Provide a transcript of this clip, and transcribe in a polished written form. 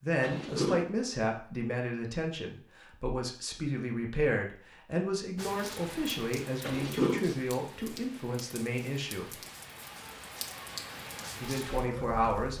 Then a slight mishap demanded attention, but was speedily repaired, and was ignored officially as being too trivial to influence the main issue. Within 24 hours,